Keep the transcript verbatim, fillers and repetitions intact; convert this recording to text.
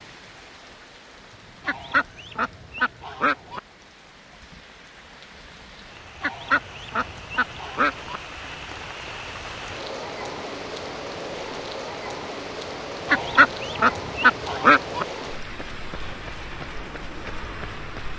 (no speech)